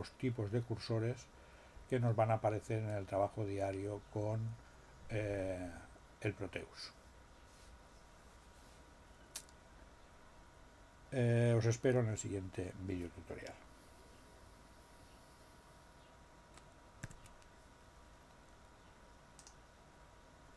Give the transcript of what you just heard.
los tipos de cursores que nos van a aparecer en el trabajo diario con el Proteus. Os espero en el siguiente vídeo tutorial.